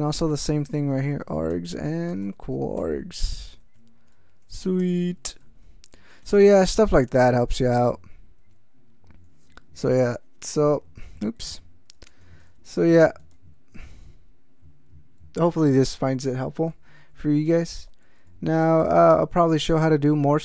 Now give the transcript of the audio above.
Also the same thing right here, args and quargs. Sweet. So yeah, stuff like that helps you out. So yeah, oops. So yeah, hopefully this finds it helpful for you guys. Now I'll probably show how to do more